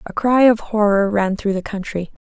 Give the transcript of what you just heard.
A cry of horror ran through the country.